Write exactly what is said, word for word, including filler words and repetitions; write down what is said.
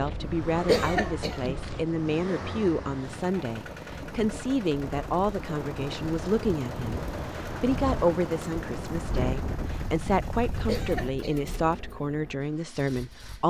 to be rather out of his place in the manor pew on the Sunday, conceiving that all the congregation was looking at him. But he got over this on Christmas Day, and sat quite comfortably in his soft corner during the sermon,